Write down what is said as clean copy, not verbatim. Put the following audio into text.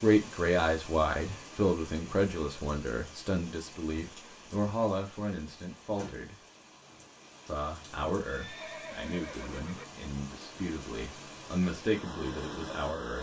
great gray eyes wide, filled with incredulous wonder, stunned disbelief, Norhala for an instant faltered. Our Earth. I knew, Goodwin, indisputably, unmistakably that it was our Earth.